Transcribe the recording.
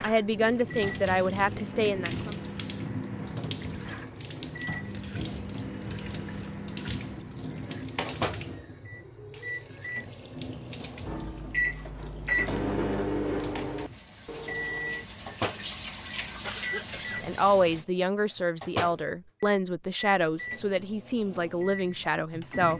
I had begun to think that I would have to stay in that club. And always the younger serves the elder, blends with the shadows so that he seems like a living shadow himself.